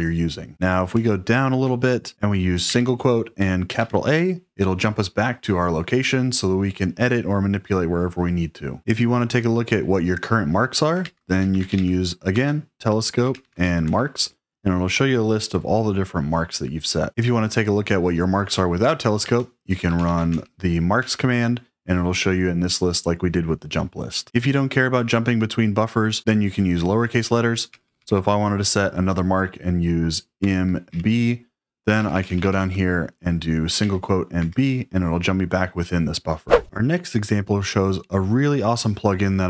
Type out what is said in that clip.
you're using. Now, if we go down a little bit and we use single quote and capital A, it'll jump us back to our location so that we can edit or manipulate wherever we need to. If you want to take a look at what your current marks are, then you can use, again, telescope and marks, and it'll show you a list of all the different marks that you've set. If you want to take a look at what your marks are without telescope, you can run the marks command, and it'll show you in this list like we did with the jump list. If you don't care about jumping between buffers, then you can use lowercase letters. So if I wanted to set another mark and use MB, then I can go down here and do single quote and B, and it'll jump me back within this buffer. Our next example shows a really awesome plugin that